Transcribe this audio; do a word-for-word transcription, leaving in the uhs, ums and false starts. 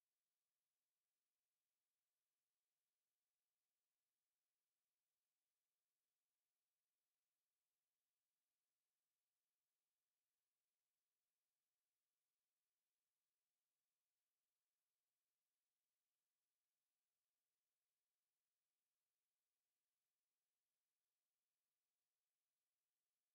(no speech)